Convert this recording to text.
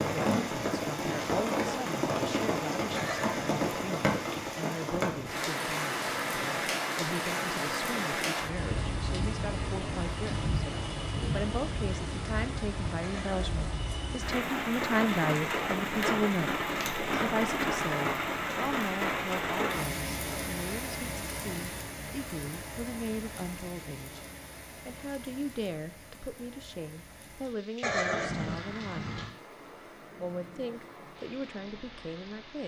But in both cases, the time taken by the embellishment is taken from the time value of the principal note. Suffice it to say, all men are told all things, and the readers would succeed equally for the maid of untold age. And how do you dare to put me to shame by living in greater style than I? One would think that you were trying to be king in that place.